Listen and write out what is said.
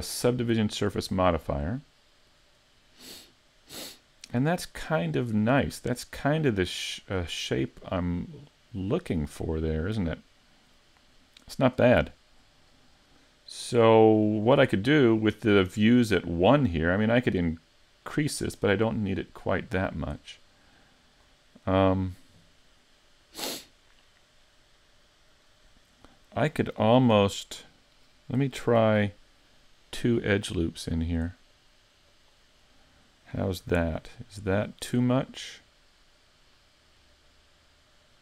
subdivision surface modifier. And that's kind of nice. That's kind of the shape I'm looking for there, isn't it? It's not bad. So what I could do with the views at 1 here, I mean, I could increase this, but I don't need it quite that much. I could almost, let me try 2 edge loops in here. How's that? Is that too much?